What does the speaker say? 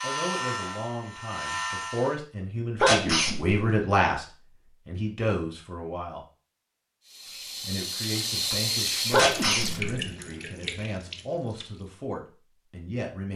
Although it was a long time, the forest and human figures wavered at last, and he dozed for a while. And it creates a bank of smoke so that the infantry can advance almost to the fort, and yet remain